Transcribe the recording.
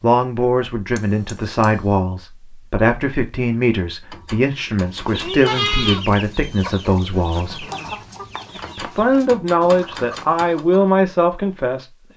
Long bores were driven into the side walls, but after 15 meters, the instruments were still impeded by the thickness of those walls. Fund of knowledge that I will myself confess